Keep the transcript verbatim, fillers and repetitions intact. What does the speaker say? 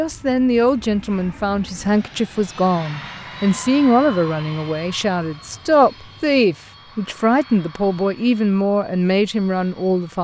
Just then the old gentleman found his handkerchief was gone, and seeing Oliver running away, shouted, "Stop, thief!" which frightened the poor boy even more and made him run all the faster.